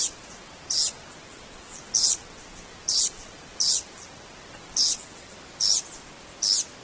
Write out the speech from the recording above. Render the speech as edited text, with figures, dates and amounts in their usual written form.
(no speech)